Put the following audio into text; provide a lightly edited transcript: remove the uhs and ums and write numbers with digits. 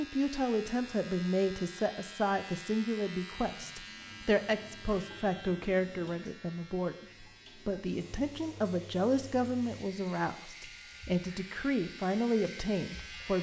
futile attempts had been made to set aside the singular bequest, their ex post facto character rendered them abortive. But the attention of a jealous government was aroused, and a decree finally obtained,